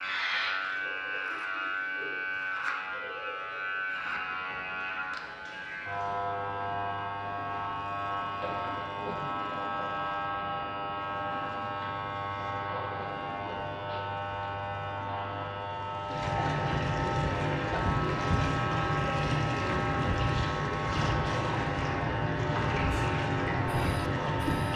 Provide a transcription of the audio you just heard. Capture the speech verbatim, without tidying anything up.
(no speech)